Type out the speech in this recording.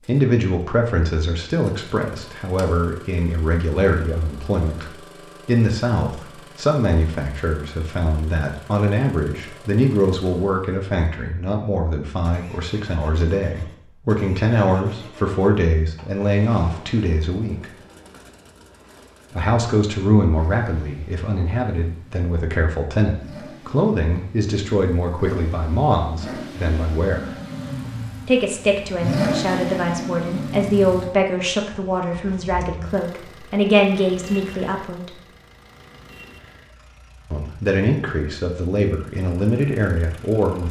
Individual preferences are still expressed, however, in irregularity of employment. In the South, some manufacturers have found that, on an average, the Negroes will work in a factory not more than 5 or 6 hours a day, working 10 hours for 4 days and laying off 2 days a week. A house goes to ruin more rapidly if uninhabited than with a careful tenant. Clothing is destroyed more quickly by moths than by wear. "Take a stick to him," shouted the vice warden, as the old beggar shook the water from his ragged cloak, and again gazed meekly upward. That an increase of the labor in a limited area or